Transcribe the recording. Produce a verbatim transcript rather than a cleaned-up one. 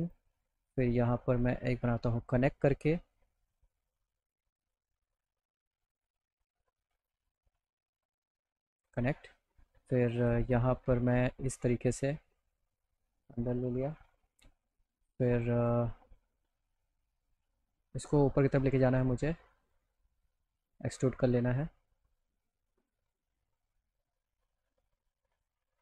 फिर यहाँ पर मैं एक बनाता हूँ कनेक्ट करके, कनेक्ट। फिर यहाँ पर मैं इस तरीके से अंदर ले लिया, फिर इसको ऊपर की तरफ लेके जाना है, मुझे एक्सट्रूड कर लेना है।